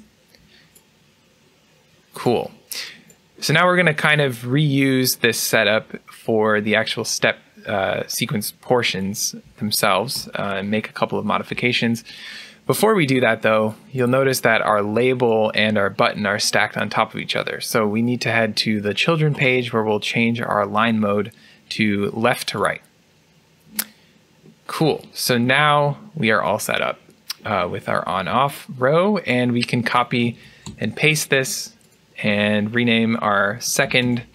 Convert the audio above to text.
Cool. So now we're going to kind of reuse this setup for the actual step sequence portions themselves and make a couple of modifications. Before we do that though, you'll notice that our label and our button are stacked on top of each other. So we need to head to the children page where we'll change our line mode to left to right. Cool. So now we are all set up with our on-off row, and we can copy and paste this and rename our second